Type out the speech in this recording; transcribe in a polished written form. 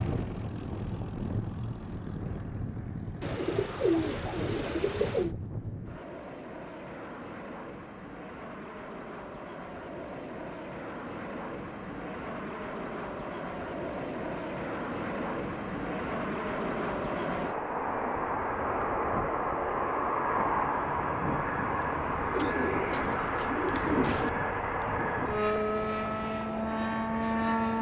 (no speech)